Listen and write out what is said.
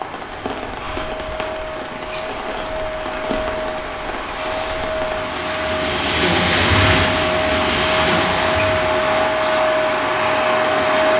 (no speech)